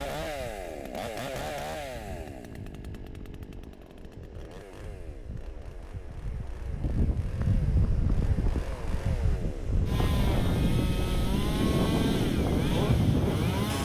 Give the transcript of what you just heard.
(no speech)